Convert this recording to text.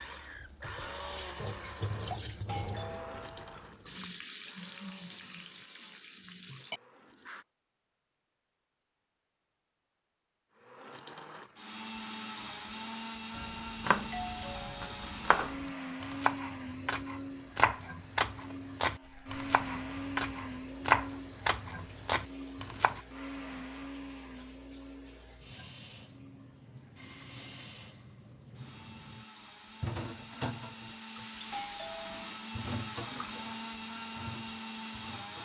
(no speech)